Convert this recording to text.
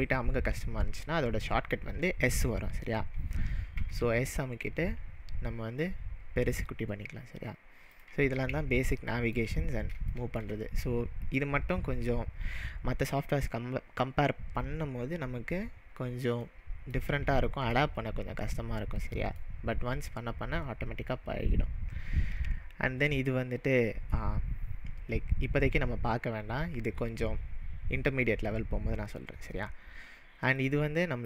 போய்ட்டு அமுக்க கஷ்டமாக இருந்துச்சுன்னா அதோட ஷார்ட்கட் வந்து எஸ் வரும். சரியா? ஸோ எஸ் அமுக்கிட்டு நம்ம வந்து பெருசு குட்டி பண்ணிக்கலாம். சரியா? ஸோ இதெல்லாம் தான் பேசிக் நேவிகேஷன்ஸ் அண்ட் மூவ் பண்ணுறது. ஸோ இது மட்டும் கொஞ்சம் மற்ற சாஃப்ட்வேர்ஸ் கம்பேர் பண்ணும் போது நமக்கு கொஞ்சம் டிஃப்ரெண்ட்டாக இருக்கும், அடாப்ட் பண்ண கொஞ்சம் கஷ்டமாக இருக்கும். சரியா? பட் ஒன்ஸ் பண்ண ஆட்டோமேட்டிக்காக பழகிடும். அண்ட் தென் இது வந்துட்டு லைக் இப்போதைக்கு நம்ம பார்க்க வேண்டாம், இது கொஞ்சம் இன்டர்மீடியட் லெவல் போகும்போது நான் சொல்கிறேன். சரியா? அண்ட் இது வந்து நம்ம